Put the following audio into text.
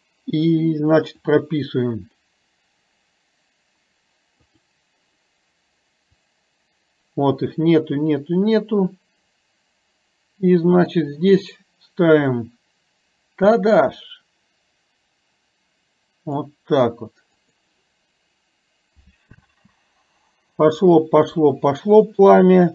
И, значит, прописываем вот их нету. И, значит, здесь ставим тадаш. Вот так вот. Пошло пламя.